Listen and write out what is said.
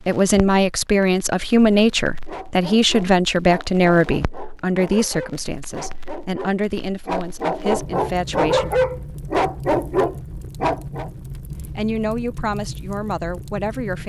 It was in my experience of human nature that he should venture back to Narrabee under these circumstances and under the influence of his infatuation. And you know you promised your mother whatever your